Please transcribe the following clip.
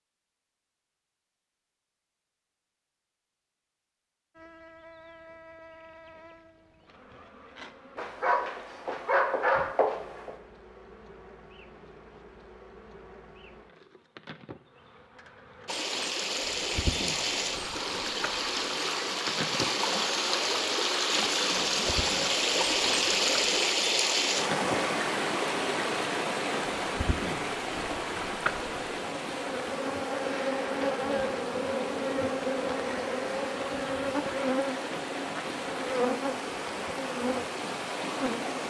(no speech)